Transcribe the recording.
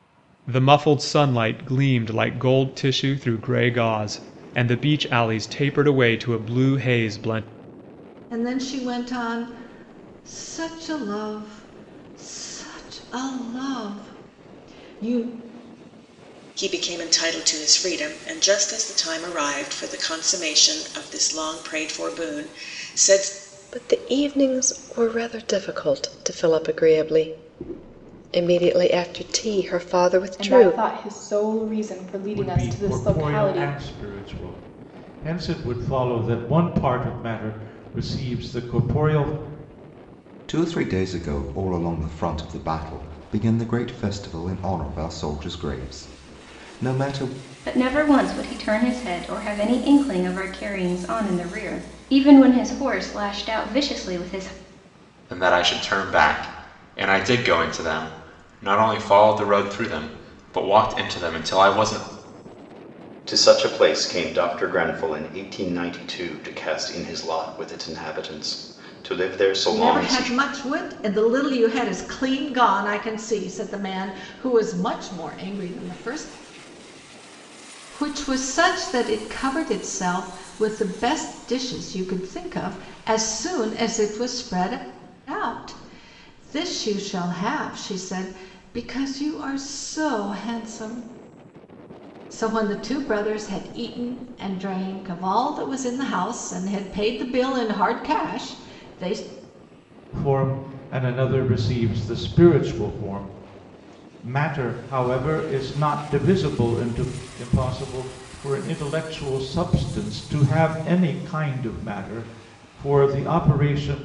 The muffled sunlight gleamed like gold tissue through grey gauze, and the beech alleys tapered away to a blue haze blent. And then she went on, such a love, such a love. He became entitled to his freedom, and just as the time arrived for the consummation of this long-prayed-for boon, said, "But the evenings were rather difficult to fill up agreeably. Immediately after tea, her father withdrew." And I thought his sole reason for leading us to this locality and spiritual. Hence it would follow that one part of matter receives the corporeal. 2 or 3 days ago, all along the front of the battle, began the great festival in honor of our soldiers' graves. No matter. But never once would he turn his head or have any inkling of our carryings on in the rear, even when his horse lashed out viciously with his. And that I should turn back. And I did go into them. Not only followed the road through them, but walked into them until I wasn't. To such a place came Dr. Grenfell in 1892 to cast in his lot with its inhabitants, to live there so long as. Never had much wit, and the little you had is clean gone, I can see, said the man, who was much more angry than the first, which was such that it covered itself with the best dishes you could think of as soon as it was spread out. This you shall have, she said, because you are so handsome. So when the 2 brothers had eaten and drank of all that was in the house and had paid the bill in hard cash, they form, and another receives the spiritual form. Matter, however, is not divisible into impossible for an intellectual substance to have any kind of matter, for the operation